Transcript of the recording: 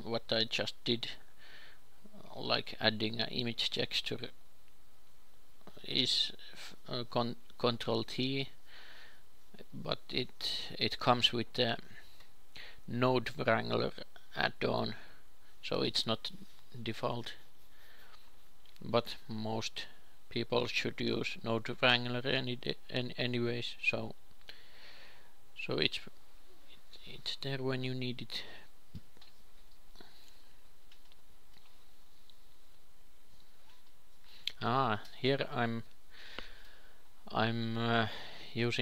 what I just did, like adding an image texture, is Control T, but it comes with the Node Wrangler add-on, so it's not default, but most people should use Node Wrangler anyways, so it's there when you need it. Here I'm using